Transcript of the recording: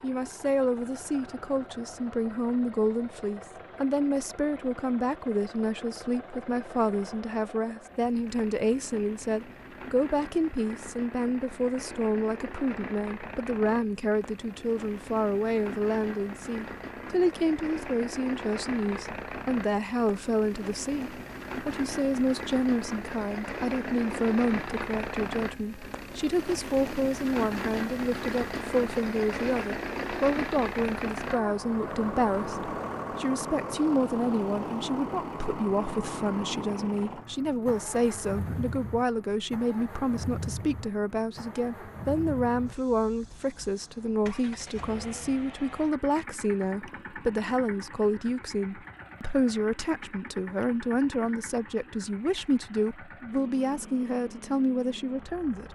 You must sail over the sea to Colchis and bring home the golden fleece. And then my spirit will come back with it, and I shall sleep with my fathers and to have rest." Then he turned to Aeson and said, "Go back in peace and bend before the storm like a prudent man." But the ram carried the 2 children far away over land and sea, till he came to the Thracian Chersonese, and there Hel fell into the sea. "What you say is most generous and kind. I don't mean for a moment to correct your judgment." She took his forepaws in one hand and lifted up the forefinger with the other, while the dog wrinkled his brows and looked embarrassed. "She respects you more than anyone, and she would not put you off with fun as she does me. She never will say so, and a good while ago she made me promise not to speak to her about it again." Then the ram flew on with Phrixus to the northeast across the sea which we call the Black Sea now, but the Hellens call it Euxine. Pose your attachment to her, and to enter on the subject as you wish me to do, will be asking her to tell me whether she returns it.